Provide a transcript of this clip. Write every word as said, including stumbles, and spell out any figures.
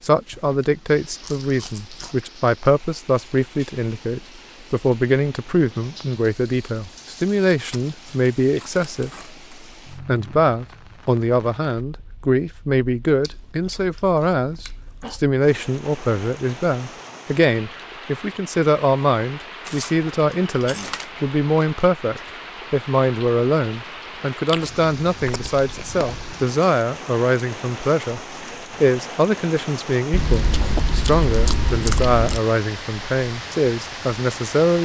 Such are the dictates of reason, which I purpose thus briefly to indicate, before beginning to prove them in greater detail. Stimulation may be excessive and bad; on the other hand, grief may be good in so far as stimulation or pleasure is bad. Again, if we consider our mind, we see that our intellect would be more imperfect if mind were alone, and could understand nothing besides itself. Desire arising from pleasure is, other conditions being equal, stronger than desire arising from pain. It is as necessarily